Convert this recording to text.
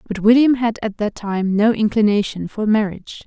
but William had at that time no inclination for marriage.